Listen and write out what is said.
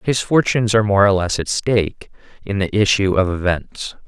His fortunes are more or less at stake in the issue of events.